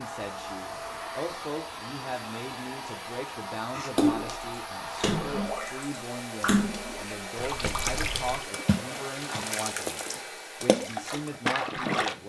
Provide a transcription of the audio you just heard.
said she, "O folk, ye have made me to break the bounds of modesty and suffer of free-born women, and indulge in idle talk of lumbering and wanton, which beseemeth not people